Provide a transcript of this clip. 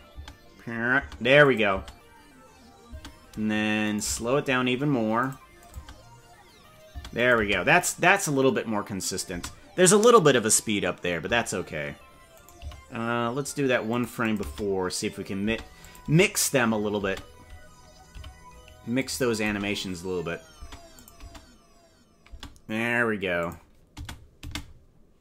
There we go. And then slow it down even more. There we go. That's a little bit more consistent. There's a little bit of a speed up there, but that's okay. Let's do that 1 frame before, see if we can mix them a little bit. Mix those animations a little bit. There we go.